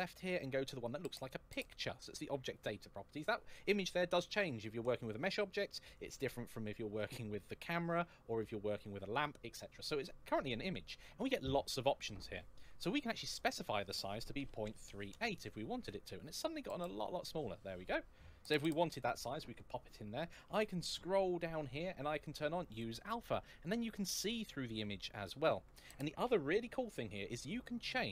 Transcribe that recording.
left here and go to the one that looks like a picture. So it's the object data properties. That image there does change. If you're working with a mesh object, it's different from if you're working with the camera or if you're working with a lamp, etc. So it's currently an image, and we get lots of options here. So we can actually specify the size to be 0.38 if we wanted it to, and it's suddenly gotten a lot smaller. There we go. So if we wanted that size, we could pop it in there. I can scroll down here and I can turn on use alpha, and then you can see through the image as well. And the other really cool thing here is you can change